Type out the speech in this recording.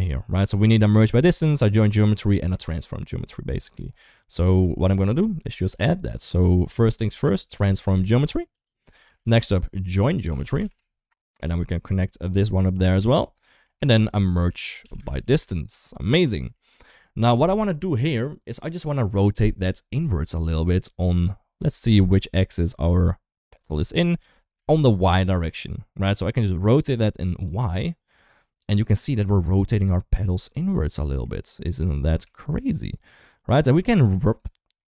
here, right? So we need a merge by distance, a join geometry, and a transform geometry, basically. So what I'm going to do is just add that. So first things first, transform geometry. Next up, join geometry. And then we can connect this one up there as well. And then a merge by distance. Amazing. Now what I want to do here is I just want to rotate that inwards a little bit on, let's see which axis our petal is in, on the Y direction, right? So I can just rotate that in Y, and you can see that we're rotating our petals inwards a little bit. Isn't that crazy, right? And we can